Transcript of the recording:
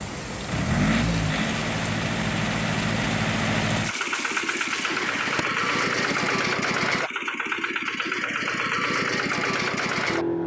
(no speech)